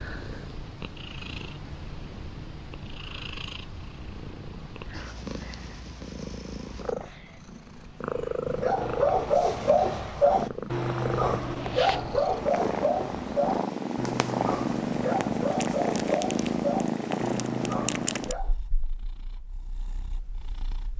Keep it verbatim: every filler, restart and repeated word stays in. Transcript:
(no speech)